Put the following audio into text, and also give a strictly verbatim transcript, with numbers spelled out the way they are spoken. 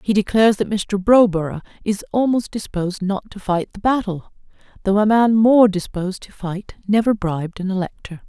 He declares that Mister Browborough is almost disposed not to fight the battle, though a man more disposed to fight never bribed an elector.